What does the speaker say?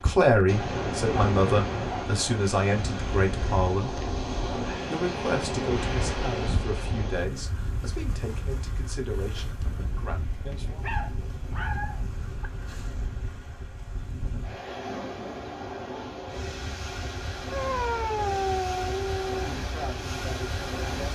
"Clary," said my mother, as soon as I entered the great parlour, "your request to go to his house for a few days has been taken into consideration and granted."